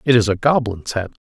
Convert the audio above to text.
It is a goblin's head.